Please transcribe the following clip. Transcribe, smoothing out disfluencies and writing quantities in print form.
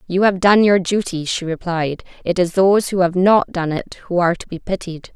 "You have done your duty," she replied. "It is those who have not done it who are to be pitied."